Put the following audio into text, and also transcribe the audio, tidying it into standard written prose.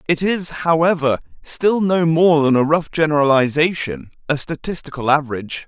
It is, however, still no more than a rough generalization, a statistical average.